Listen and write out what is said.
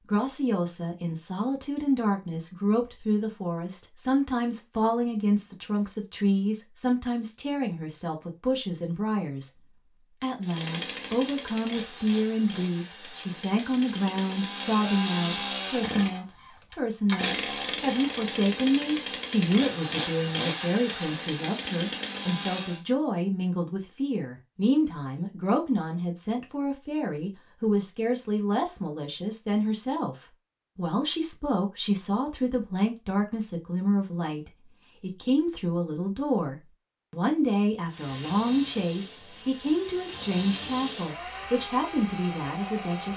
Graciosa, in solitude and darkness, groped through the forest, sometimes falling against the trunks of trees, sometimes tearing herself with bushes and briars. At last, overcome with fear and grief, she sank on the ground, sobbing out, "Percinet, Percinet, have you forsaken me?" She knew it was the doing of the fairy prince who loved her, and felt a joy mingled with fear. Meantime, Grognon had sent for a fairy who was scarcely less malicious than herself. While she spoke, she saw through the blank darkness a glimmer of light. It came through a little door. One day, after a long chase, he came to a strange castle, which happened to be that of the Duchess